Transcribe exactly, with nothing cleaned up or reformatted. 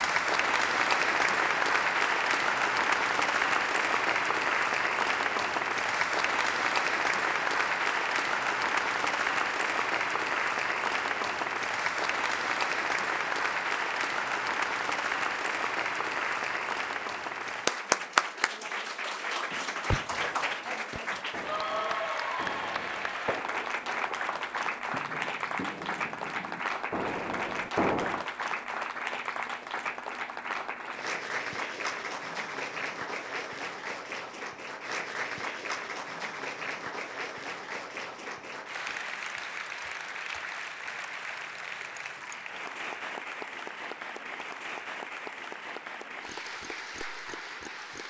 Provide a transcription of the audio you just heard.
(no speech)